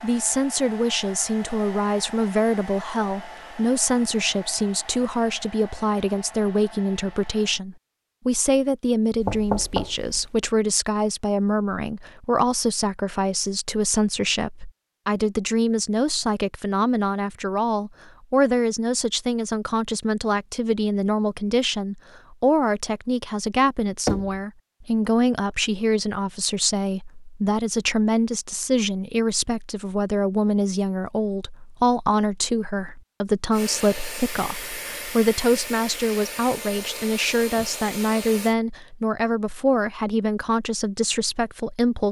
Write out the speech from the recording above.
These censored wishes seem to arise from a veritable hell. No censorship seems too harsh to be applied against their waking interpretation. We say that the omitted dream speeches, which were disguised by a murmuring, were also sacrifices to a censorship. Either the dream is no psychic phenomenon after all, or there is no such thing as unconscious mental activity in the normal condition, or our technique has a gap in it somewhere. In going up, she hears an officer say, "That is a tremendous decision, irrespective of whether a woman is young or old. All honor to her." Of the tongue slip hiccough, where the toastmaster was outraged and assured us that neither then nor ever before had he been conscious of disrespectful impulse